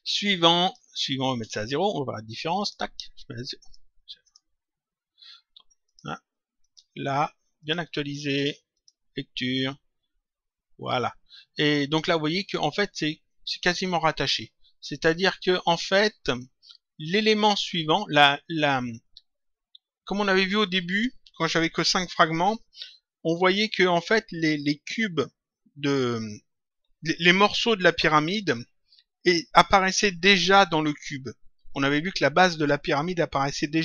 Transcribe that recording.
Suivant, on va mettre ça à 0, on va voir la différence, tac, je mets à 0. Là, bien actualisé, lecture, voilà. Et donc là, vous voyez qu'en fait, c'est quasiment rattaché. C'est-à-dire que en fait, l'élément suivant, comme on avait vu au début, quand j'avais que 5 fragments, on voyait que en fait, les cubes les morceaux de la pyramide apparaissaient déjà dans le cube. On avait vu que la base de la pyramide apparaissait déjà